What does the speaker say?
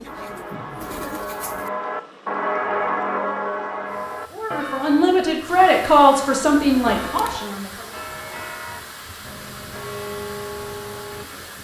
Order for unlimited credit calls for something like caution on the